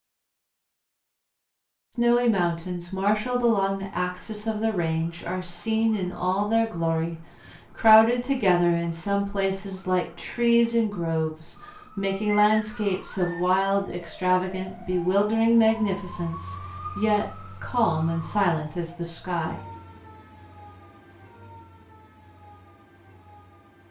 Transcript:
Snowy mountains marshaled along the axis of the range are seen in all their glory, crowded together in some places like trees in groves, making landscapes of wild, extravagant, bewildering magnificence, yet calm and silent as the sky.